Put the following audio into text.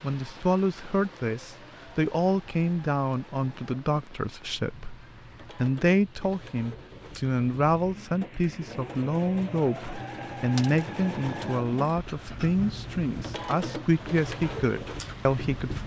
When the swallows heard this, they all came down onto the doctor's ship, and they told him to unravel some pieces of long rope and make them into a lot of thin strings as quickly as he could, till he could